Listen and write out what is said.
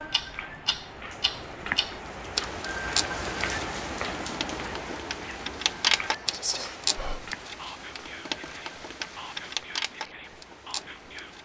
(no speech)